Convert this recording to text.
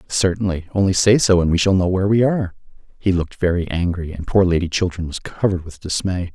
Certainly, only say so and we shall know where we are. He looked very angry, and poor Lady Chiltern was covered with dismay.